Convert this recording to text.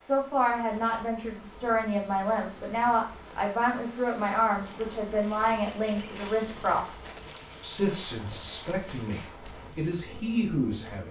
So far I had not ventured to stir any of my limbs, but now I violently threw up my arms, which had been lying at length with a wrist crossed. Sith's suspecting me. It is he who is having